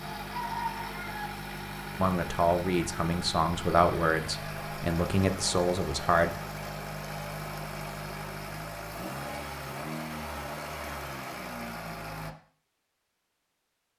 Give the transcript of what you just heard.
among the tall reeds, humming songs without words, and looking at the souls it was hard.